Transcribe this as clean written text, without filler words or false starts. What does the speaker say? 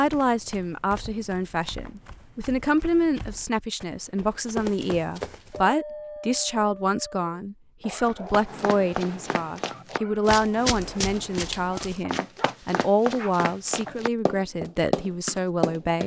idolized him after his own fashion, with an accompaniment of snappishness and boxes on the ear. But, this child once gone, he felt a black void in his heart. He would allow no one to mention the child to him, and all the while secretly regretted that he was so well obeyed.